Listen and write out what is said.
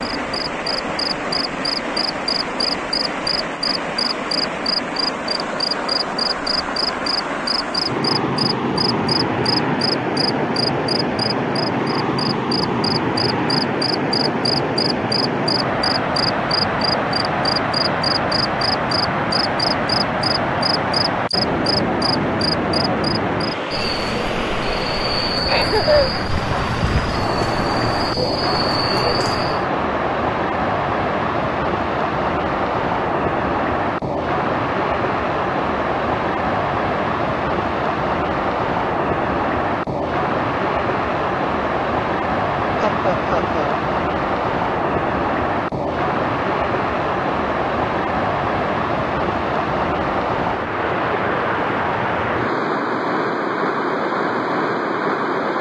(no speech)